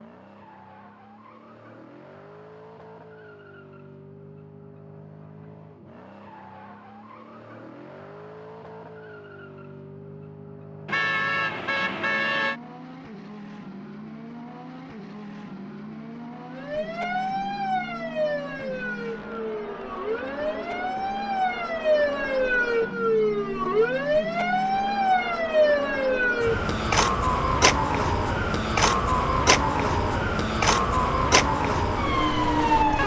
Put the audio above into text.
(no speech)